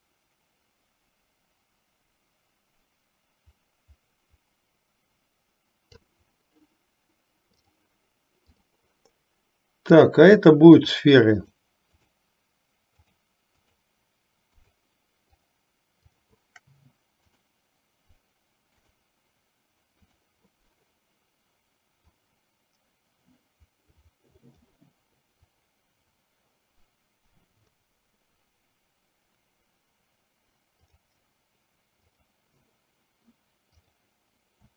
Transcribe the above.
Так, а это будут сферы.